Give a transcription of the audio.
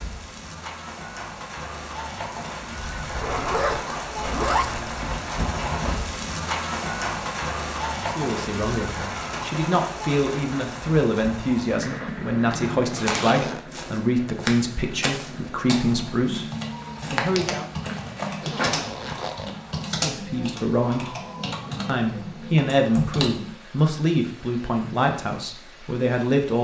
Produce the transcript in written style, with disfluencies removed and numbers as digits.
Seriously, Ron Lee. She did not feel even a thrill of enthusiasm when Natty hoisted a flag and wreathed the Queen's picture with creeping spruce. They hurried out, still suffused for rowing. He and Ed and Prue must leave Blue Point Lighthouse, where they had lived all